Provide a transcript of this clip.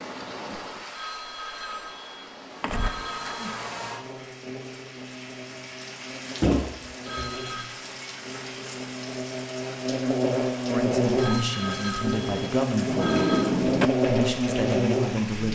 For example, commissions intended by the government for work, commissions that have never been delivered.